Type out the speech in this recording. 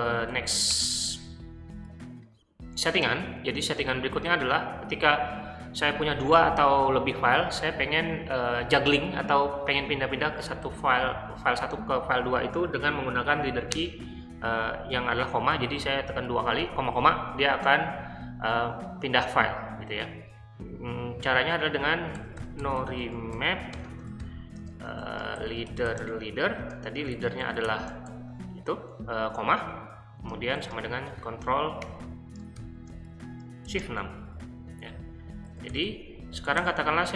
next settingan. Jadi settingan berikutnya adalah ketika saya punya 2 atau lebih file, saya pengen juggling atau pengen pindah-pindah ke satu file 1 ke file 2 itu dengan menggunakan reader key yang adalah koma. Jadi saya tekan 2 kali koma, dia akan pindah file gitu ya. Caranya adalah dengan no remap leader. Tadi leadernya adalah itu koma, kemudian sama dengan Ctrl Shift 6 ya. Jadi sekarang katakanlah